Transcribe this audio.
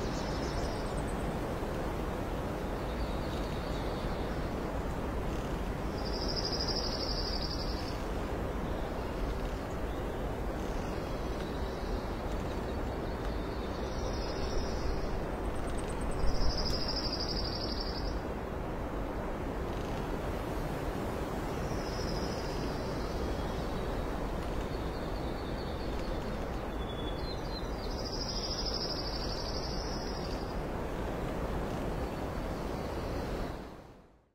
(no speech)